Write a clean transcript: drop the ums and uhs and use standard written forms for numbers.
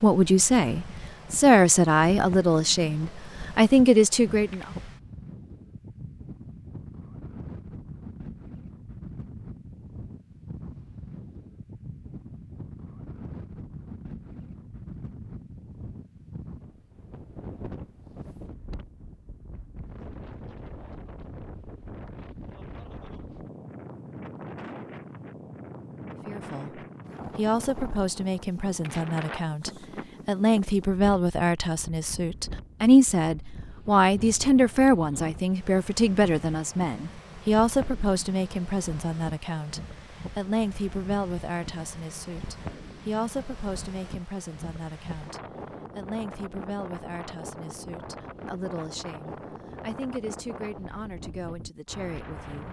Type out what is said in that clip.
What would you say? Sir, said I, a little ashamed, I think it is too great an... fearful. He also proposed to make him presents on that account. At length he prevailed with Aretas in his suit, and he said, Why, these tender fair ones, I think, bear fatigue better than us men. He also proposed to make him presents on that account. At length he prevailed with Aretas in his suit. He also proposed to make him presents on that account. At length he prevailed with Aretas in his suit, a little ashamed. I think it is too great an honor to go into the chariot with you,